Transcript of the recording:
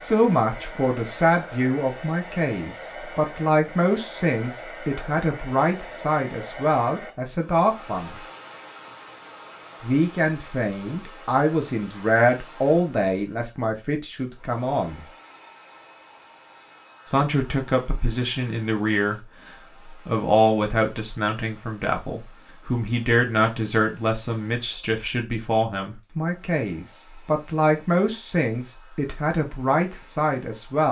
so much for the sad view of my case. But like most things, it had a bright side as well as a dark one. Weak and faint, I was in dread all day lest my fit should come on. Sancho took up a position in the rear of all without dismounting from Dapple, whom he dared not desert lest some mischief should befall him. My case, but like most things, it had a bright side as well